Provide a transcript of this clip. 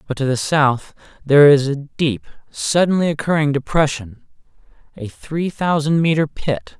But to the south, there is a deep, suddenly occurring depression, a 3,000-meter pit